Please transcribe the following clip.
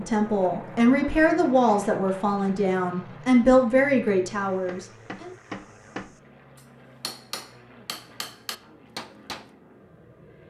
temple and repaired the walls that were fallen down and built very great towers.